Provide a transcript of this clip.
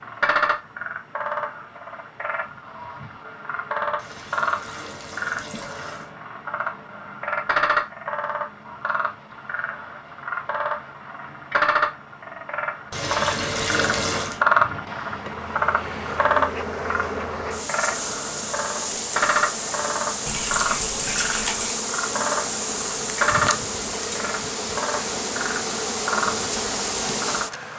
(no speech)